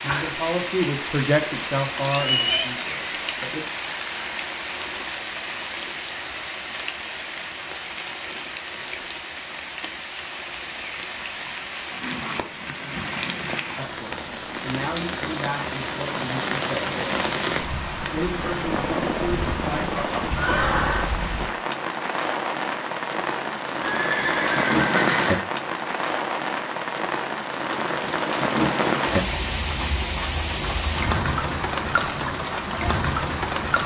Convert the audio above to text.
Market policy, which projects itself far into the future. And now you come back and forth and you can say, maybe person is going to